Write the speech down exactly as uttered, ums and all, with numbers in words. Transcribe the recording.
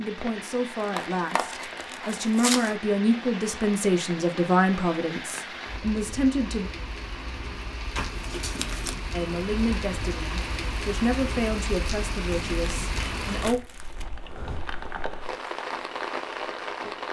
The point so far at last, as to murmur at the unequal dispensations of divine providence, and was tempted to a malignant destiny, which never failed to oppress the virtuous, and oh